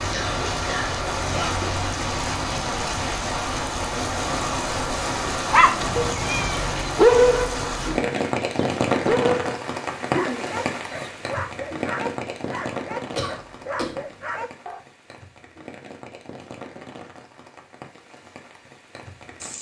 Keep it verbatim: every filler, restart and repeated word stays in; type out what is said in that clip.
(no speech)